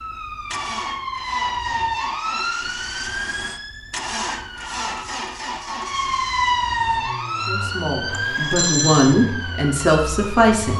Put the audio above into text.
Small, but one and self-sufficing.